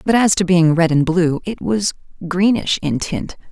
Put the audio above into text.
But as to being red and blue, it was greenish in tint,